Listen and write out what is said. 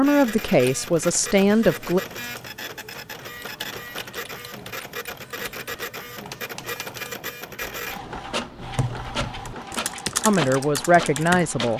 The corner of the case was a stand of was recognizable.